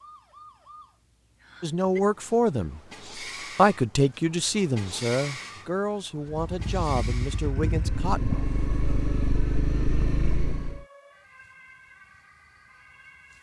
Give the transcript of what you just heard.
There's no work for them. I could take you to see them, sir. Girls who want a job in Mr. Wiggins' cotton.